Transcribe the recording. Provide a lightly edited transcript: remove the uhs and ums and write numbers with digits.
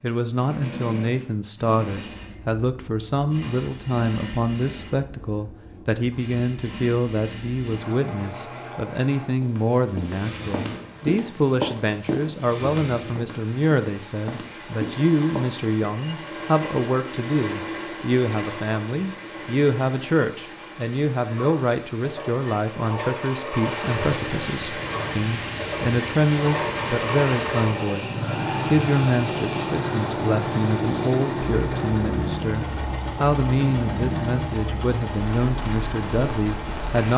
It was not until Nathan's daughter had looked for some little time upon this spectacle that he began to feel that he was witness of anything more than natural. "These foolish adventures are well enough for Mr. Muir," they said, "but you, Mr. Young, have a work to do. You have a family, you have a church, and you have no right to risk your life on treacherous peaks and precipices." In a tremulous but very kind voice, "Give your master the Christmas blessing of an old Puritan minister." How the meaning of this message would have been known to Mr. Dudley had not